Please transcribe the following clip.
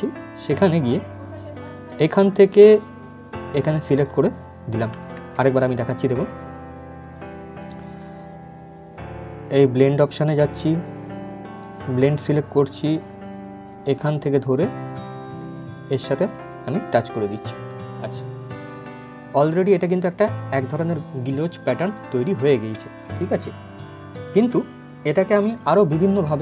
সেখানে গিয়ে এখান থেকে এখানে সিলেক্ট করে দিলাম। আরেকবার আমি দেখাচ্ছি, দেখুন এই ব্লেন্ড অপশানে যাচ্ছি, ব্লেন্ড সিলেক্ট করছি, এখান থেকে ধরে এর সাথে আমি টাচ করে দিচ্ছি। আচ্ছা, অলরেডি এটা কিন্তু এক ধরনের গিলোচ প্যাটার্ন তৈরি হয়ে গিয়েছে, ঠিক আছে। কিন্তু এটাকে আমি আরও বিভিন্নভাবে